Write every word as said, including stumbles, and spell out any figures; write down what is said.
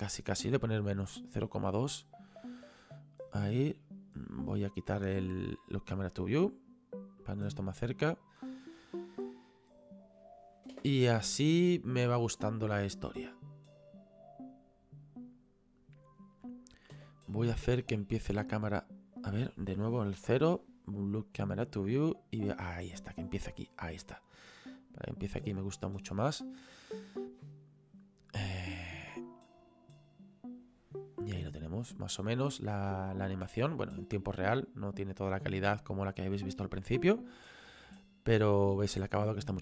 casi casi de poner menos, cero coma dos. Ahí voy a quitar el, los cameras to view para tener esto más cerca. Y así me va gustando la historia. Voy a hacer que empiece la cámara. A ver, de nuevo el cero. Look camera to view. Y ahí está, que empiece aquí. Ahí está. Para que empiece aquí me gusta mucho más. Eh... Y ahí lo tenemos. Más o menos la, la animación. Bueno, en tiempo real. No tiene toda la calidad como la que habéis visto al principio. Pero veis el acabado que está mucho